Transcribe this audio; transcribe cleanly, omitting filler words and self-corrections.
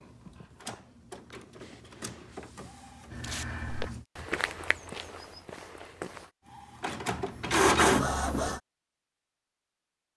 (no speech)